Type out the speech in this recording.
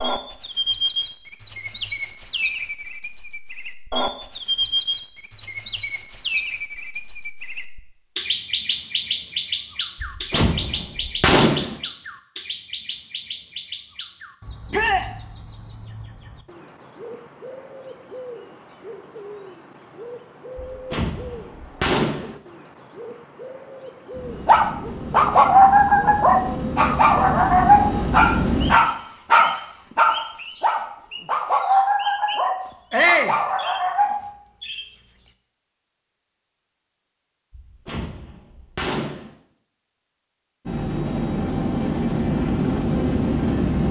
(no speech)